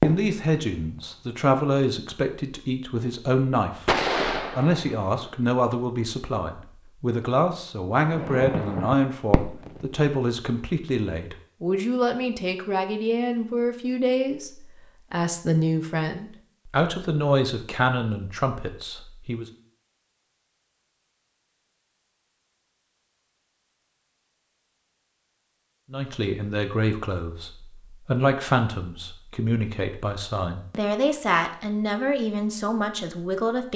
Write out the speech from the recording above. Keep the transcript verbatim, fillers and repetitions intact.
In these hedge inns the traveller is expected to eat with his own knife. Unless he ask, no other will be supplied. With a glass, a whang of bread, and an iron fork, the table is completely laid. "Would you let me take Raggedy Ann for a few days?" asked the new friend. Out of the noise of cannon and trumpets he was nightly in their grave clothes, and like phantoms communicate by sign. There they sat, and never even so much as wiggled a finger.